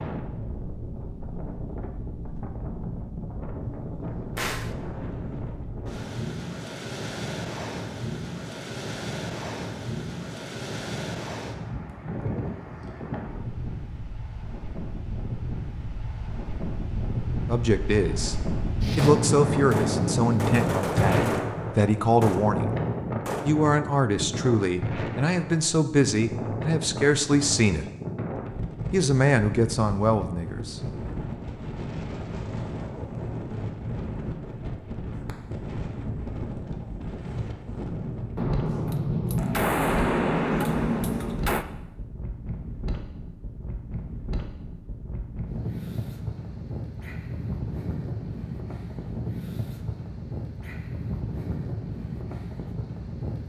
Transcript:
Subject is. He looked so furious and so intent on attack that he called a warning. You are an artist truly, and I have been so busy, I have scarcely seen it. He is a man who gets on well with niggers.